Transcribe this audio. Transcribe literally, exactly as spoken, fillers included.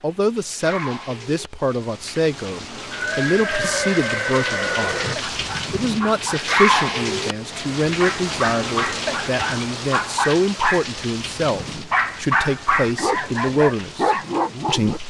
Although the settlement of this part of Otsego a little preceded the birth of the art, it was not sufficiently advanced to render it desirable that an event so important to himself should take place in the wilderness.